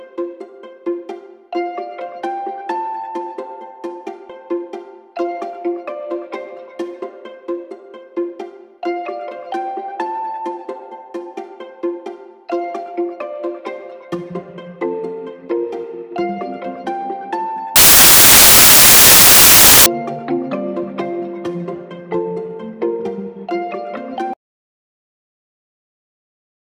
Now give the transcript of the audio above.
(no speech)